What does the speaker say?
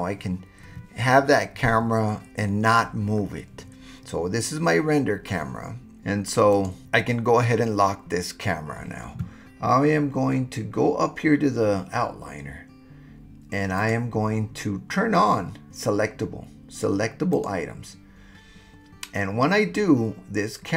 I can have that camera and not move it. So this is my render camera, and so I can go ahead and lock this camera now. I am going to go up here to the outliner, and I am going to turn on selectable items. And when I do, this